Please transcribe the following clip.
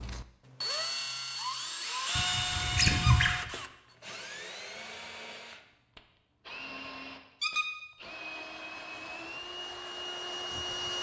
(no speech)